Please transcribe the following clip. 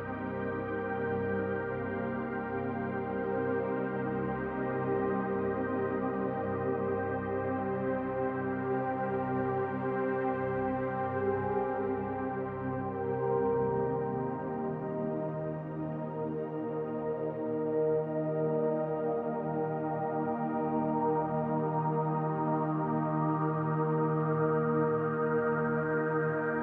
(no speech)